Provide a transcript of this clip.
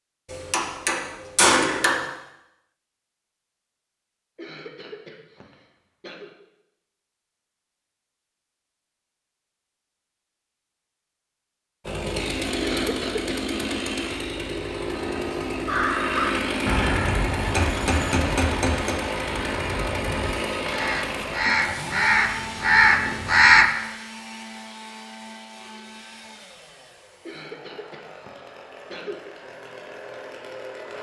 (no speech)